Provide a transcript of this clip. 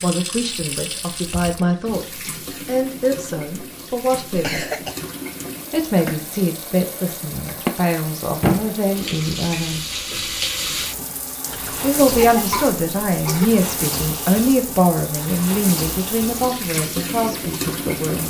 was a question which occupied my thoughts, and if so, for what purpose? It may be said that this man fails of more than any other. It will be understood that I am here speaking only of borrowing and lending between the Botterill and Crosbys of the world.